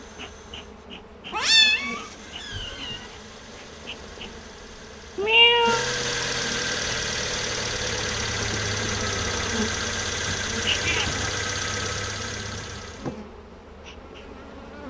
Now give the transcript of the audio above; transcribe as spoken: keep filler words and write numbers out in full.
Meow.